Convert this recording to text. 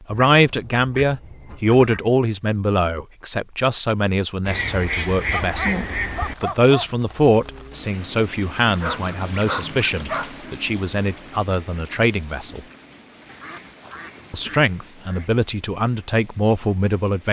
Arrived at Gambia, he ordered all his men below, except just so many as were necessary to work the vessel, that those from the fort, seeing so few hands, might have no suspicion that she was any other than a trading vessel. Strength and ability to undertake more formidable adventures